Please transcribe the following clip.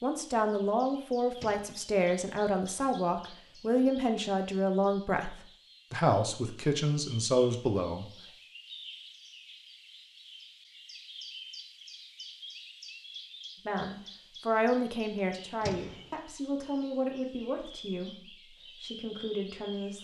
Once down the long 4 flights of stairs and out on the sidewalk, William Henshaw drew a long breath. The house, with kitchens and cellars below, "Man, for I only came here to try you. Perhaps you will tell me what it would be worth to you," she concluded tremulously.